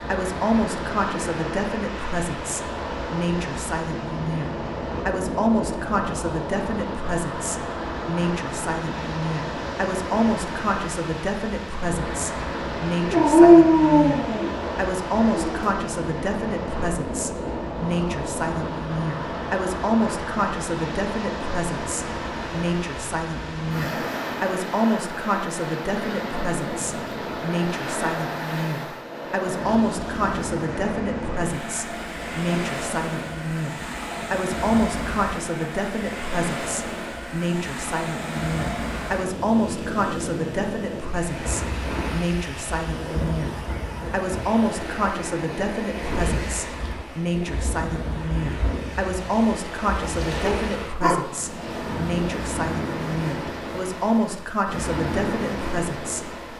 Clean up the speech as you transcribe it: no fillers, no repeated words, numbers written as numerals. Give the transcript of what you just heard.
I was almost conscious of a definite presence, nature silently near. I was almost conscious of a definite presence, nature silently near. I was almost conscious of a definite presence, nature silently near. I was almost conscious of a definite presence, nature silently near. I was almost conscious of a definite presence, nature silently near. I was almost conscious of a definite presence, nature silently near. I was almost conscious of a definite presence, nature silently near. I was almost conscious of a definite presence, nature silently near. I was almost conscious of a definite presence, nature silently near. I was almost conscious of a definite presence, nature silently near. I was almost conscious of a definite presence, nature silently near. I was almost conscious of a definite presence,